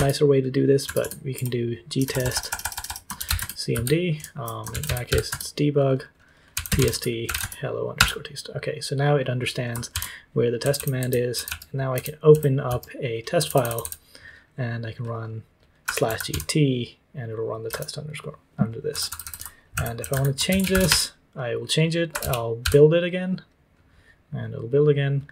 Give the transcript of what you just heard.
nicer way to do this, but we can do gtest cmd. In that case, it's debug pst hello_txt. Okay, so now it understands where the test command is. Now I can open up a test file and I can run /gt and it'll run the test underscore under this. And if I want to change this, I will change it. I'll build it again and it'll build again.